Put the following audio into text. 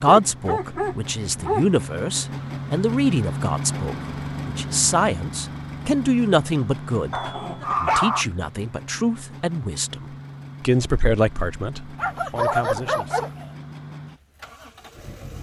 God's book, which is the universe, and the reading of God's book, which is science, can do you nothing but good, and teach you nothing but truth and wisdom. Skins prepared like parchment, or the composition of